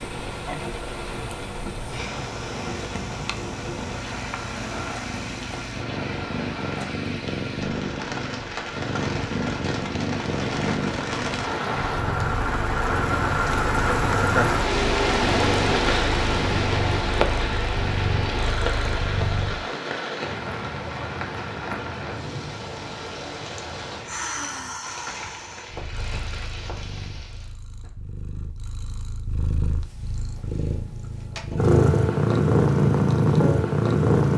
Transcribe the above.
(no speech)